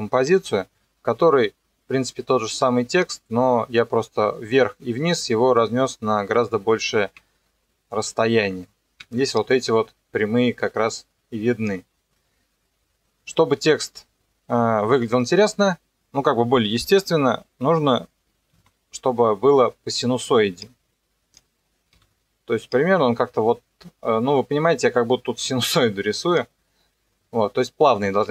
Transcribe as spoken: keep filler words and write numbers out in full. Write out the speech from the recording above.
композицию, в которой, в принципе, тот же самый текст, но я просто вверх и вниз его разнес на гораздо большее расстояние. Здесь вот эти вот прямые как раз и видны. Чтобы текст э, выглядел интересно, ну как бы более естественно, нужно, чтобы было по синусоиде. То есть примерно он как-то вот, э, ну вы понимаете, я как будто тут синусоиду рисую. Вот, то есть плавные должны